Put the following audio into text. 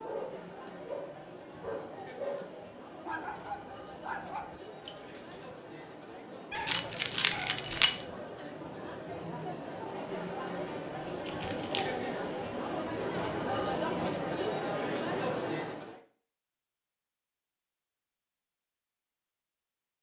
(no speech)